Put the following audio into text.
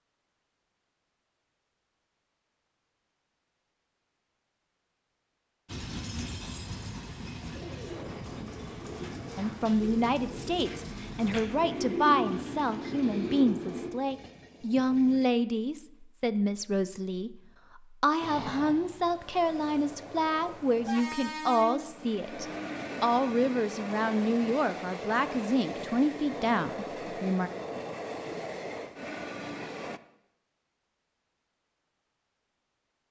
From the United States and her right to buy and sell human beings as slaves. "Young ladies," said Miss Rosalie, "I have hung South Carolina's flag where you can all see it." "All rivers around New York are black as ink 20 feet down," remarked